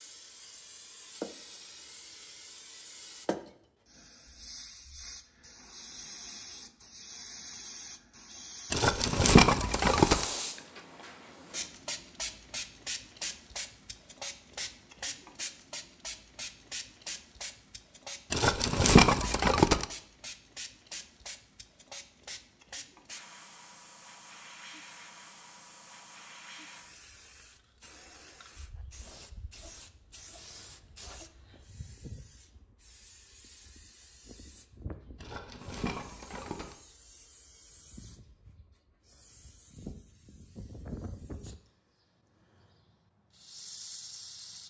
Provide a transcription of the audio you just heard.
(no speech)